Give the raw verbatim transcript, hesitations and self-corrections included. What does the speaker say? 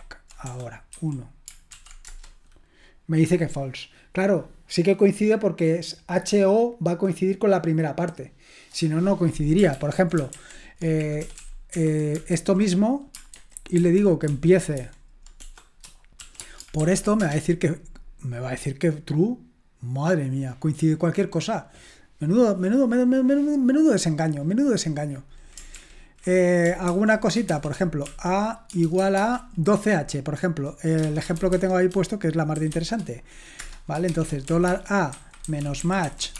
Ahora, uno. Me dice que false. Claro, sí que coincide porque es H O va a coincidir con la primera parte. Si no, no coincidiría. Por ejemplo, eh, eh, esto mismo, y le digo que empiece por esto, me va a decir que me va a decir que true. Madre mía, coincide cualquier cosa. Menudo, menudo, menudo, menudo, menudo desengaño, menudo desengaño. Eh, alguna cosita, por ejemplo, A igual a doce H, por ejemplo, el ejemplo que tengo ahí puesto, que es la más de interesante. Vale, entonces, dólar A menos match